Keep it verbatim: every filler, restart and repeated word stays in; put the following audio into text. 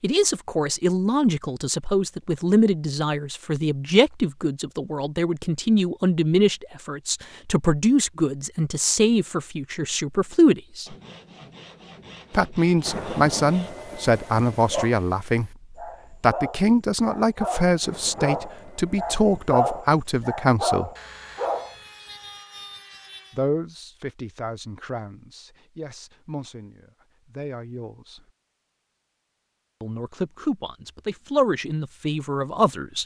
It is, of course, illogical to suppose that with limited desires for the objective goods of the world, there would continue undiminished efforts to produce goods and to save for future superfluities. That means, my son, said Anne of Austria, laughing, that the king does not like affairs of state to be talked of out of the council. Those fifty thousand crowns, yes, monseigneur, they are yours. Nor clip coupons, but they flourish in the favor of others.